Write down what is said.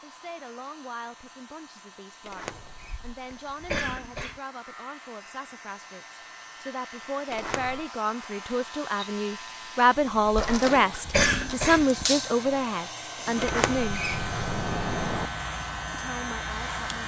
They stayed a long while picking bunches of these flowers, and then John and Di had to grab up an armful of sassafras roots, so that before they had fairly gone through Toadstool Avenue, Rabbit Hollow, and the rest, the sun was just over their heads, and it was noon.